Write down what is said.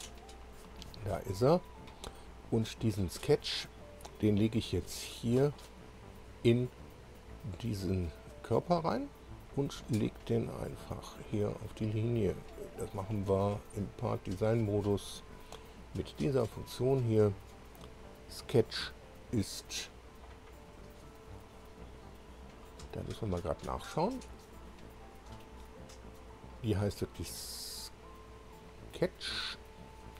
Da ist er. Und diesen Sketch, den lege ich jetzt hier in diesen Körper rein und lege den einfach hier auf die Linie. Das machen wir im Part Design Modus mit dieser Funktion hier. Sketch ist, da müssen wir mal gerade nachschauen. Die heißt wirklich Sketch